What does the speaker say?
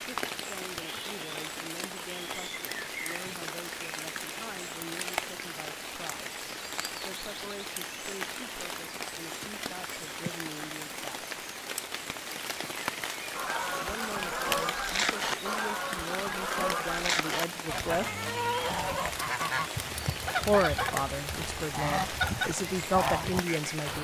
Chris explained in a few words and then began questions to learn how those who had left behind were nearly taken by surprise. Their preparations proved too perfect, and a few shots had driven the Indians back. One moment ago, you think the Indians can lower themselves down over the edge of the cliff? Horrid, Father, whispered Ned, as if he felt that Indians might be